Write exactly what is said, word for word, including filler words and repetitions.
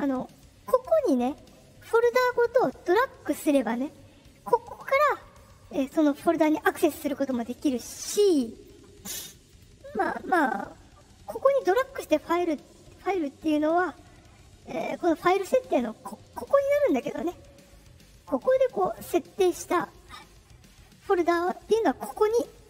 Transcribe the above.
あのここにねフォルダごとドラッグすればね、ここから、えー、そのフォルダにアクセスすることもできるし、まあまあここにドラッグしてファイルファイルっていうのは、えー、このファイル設定の こ, ここになるんだけどね、ここでこう設定したフォルダっていうのはここに